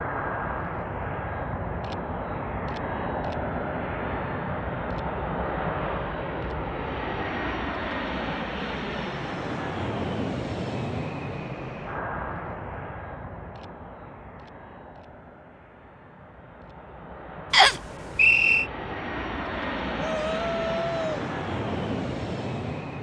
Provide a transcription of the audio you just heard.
(no speech)